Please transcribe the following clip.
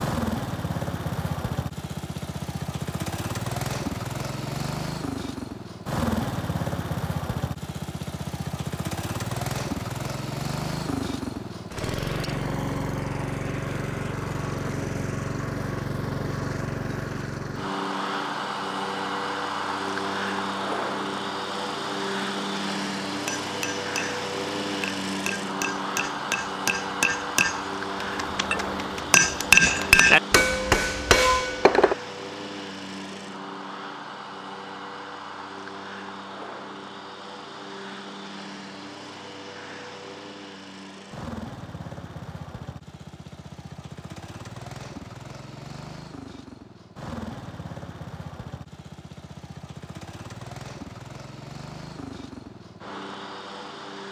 (no speech)